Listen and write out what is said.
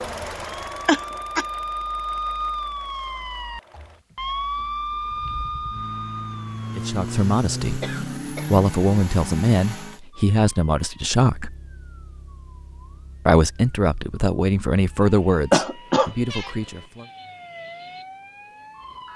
It shocks her modesty. While if a woman tells a man, he has no modesty to shock. I was interrupted without waiting for any further words. The beautiful creature flung...